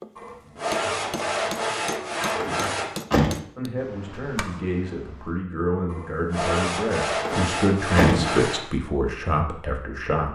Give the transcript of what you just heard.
One head was turned to gaze at the pretty girl in the garden party dress, who stood transfixed before shop after shop.